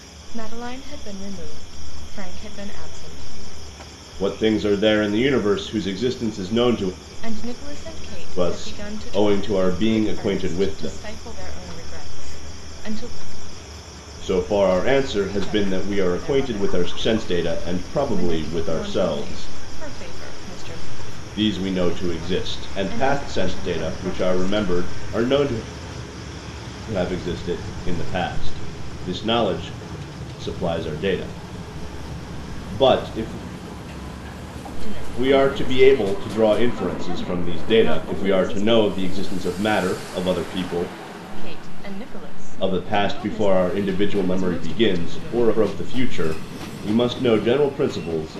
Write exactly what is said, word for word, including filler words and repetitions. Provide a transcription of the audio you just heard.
Madeline had been removed. Frank had been absent. What things are there in the universe whose existence is known to and Nicholas and Kate us, had begun to owing to our being acquainted with them. To stifle their own regrets. Until so far our answer has been that we are acquainted with our sense data and probably with ourselves. These we know to exist, and past sense data, which are remembered, are known to have existed in the past. This knowledge supplies our data. But if we are to be able to draw inferences from these data, if we are to know the existence of matter, of other people, Kate and Nicholas, of the past before our individual memory begins, or of the future, we must know general principles